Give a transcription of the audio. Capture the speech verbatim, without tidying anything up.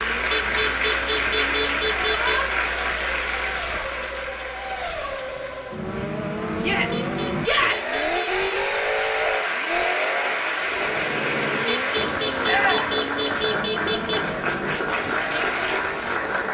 Yes! Yes! Yeah!